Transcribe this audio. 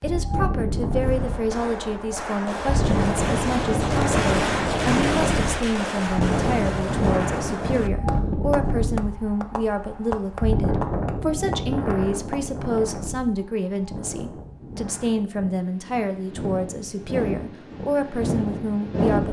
It is proper to vary the phraseology of these formal questions as much as possible, and we must abstain from them entirely towards a superior, or a person with whom we are but little acquainted, for such inquiries presuppose some degree of intimacy. To abstain from them entirely towards a superior, or a person with whom we are but